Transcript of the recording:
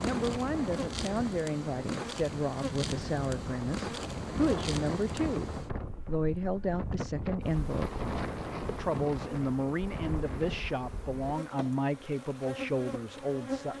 Number 1 doesn't sound very inviting, said Rob with a sour grimace. Who is your number 2? Lloyd held out the second envelope. The troubles in the marine end of this shop belong on my capable shoulders, old Sutton